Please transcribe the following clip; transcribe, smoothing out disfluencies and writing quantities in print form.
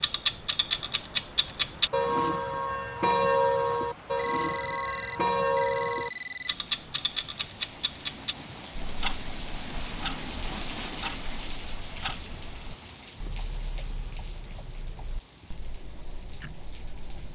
(no speech)